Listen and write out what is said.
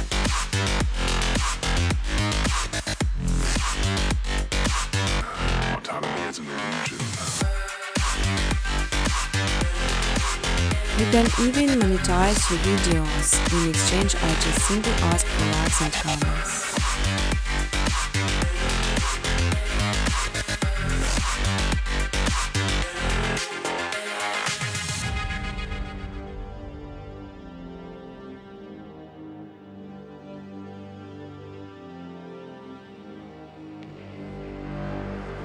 Autonomy is an illusion. You can even monetize your videos. In exchange, I just simply ask for likes and comments.